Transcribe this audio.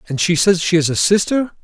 And she says she has a sister?